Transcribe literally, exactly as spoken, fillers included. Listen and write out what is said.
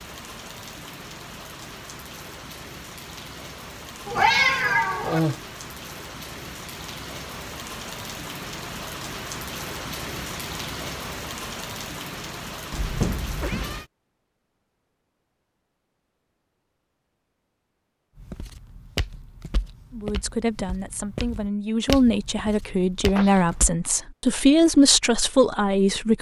Oh. Words could have done that something of an unusual nature had occurred during their absence. Sophia's mistrustful eyes